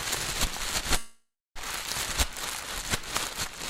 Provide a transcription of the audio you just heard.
(no speech)